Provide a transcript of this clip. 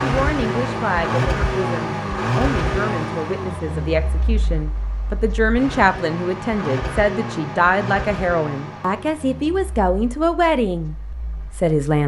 He wore an English flag over her bosom. Only Germans were witnesses of the execution, but the German chaplain who attended said that she died like a heroine. "Like as if he was going to a wedding," said his landlord.